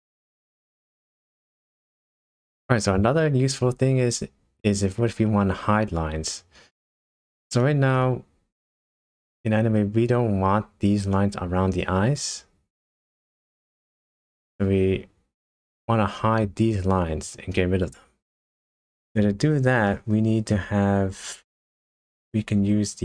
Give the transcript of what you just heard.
Right, so another useful thing is if you want to hide lines. So right now in anime we don't want these lines around the eyes. So we want to hide these lines and get rid of them. So to do that we need to have, we can use